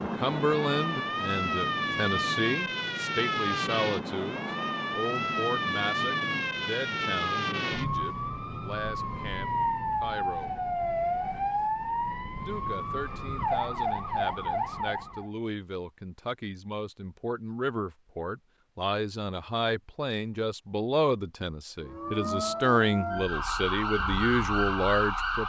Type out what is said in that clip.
Cumberland and Tennessee, stately solitudes, old Fort Massac, dead towns in Egypt, last camp, Cairo. Paducah, 13,000 inhabitants, next to Louisville, Kentucky's most important river port, lies on a high plain just below the Tennessee. It is a stirring little city with the usual large